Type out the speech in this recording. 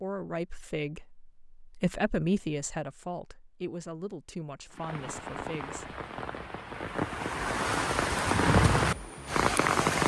or a ripe fig. If Epimetheus had a fault, it was a little too much fondness for figs.